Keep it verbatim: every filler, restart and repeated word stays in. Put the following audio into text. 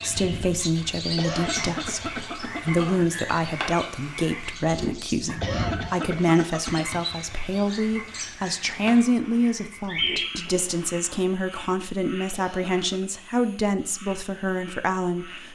stood facing each other in the deep dusk, and the wounds that I had dealt them gaped red and accusing. I could manifest myself as palely, as transiently as a thought. To distances came her confident misapprehensions, how dense, both for her and for Alan,